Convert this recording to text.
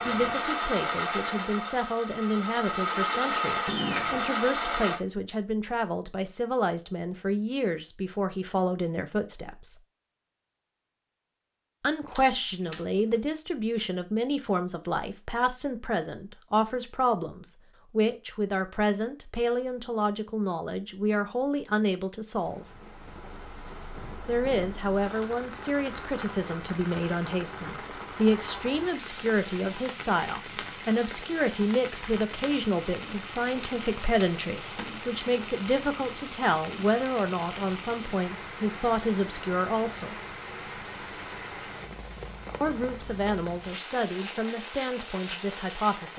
He visited places which had been settled and inhabited for centuries, and traversed places which had been traveled by civilized men for years before he followed in their footsteps. Unquestionably, the distribution of many forms of life, past and present, offers problems, which, with our present paleontological knowledge, we are wholly unable to solve. There is, however, one serious criticism to be made on Haseman: the extreme obscurity of his style, an obscurity mixed with occasional bits of scientific pedantry, which makes it difficult to tell whether or not on some points his thought is obscure also. More groups of animals are studied from the standpoint of this hypothesis.